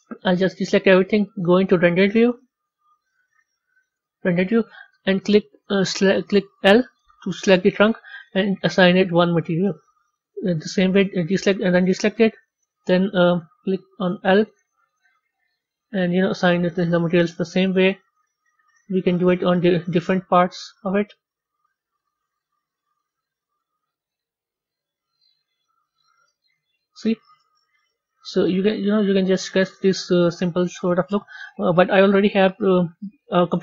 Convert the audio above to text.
I'll just deselect everything, go into rendered view, and click L to select the trunk and assign it one material. The same way, deselect and then deselect it, then click on L and assign it the materials the same way. We can do it on the different parts of it. See, so you can just sketch this simple sort of look, but I already have a